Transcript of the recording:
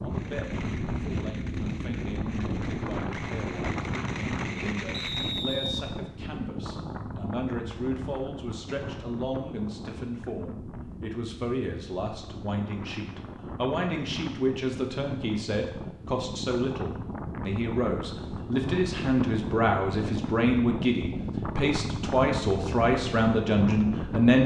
on the bed, full length and faintly illuminated by the window, lay a sack of canvas, and under its rude folds was stretched a long and stiffened form. It was Fourier's last winding sheet, a winding sheet which, as the turnkey said, cost so little. He arose, lifted his hand to his brow as if his brain were giddy, paced twice or thrice round the dungeon, and then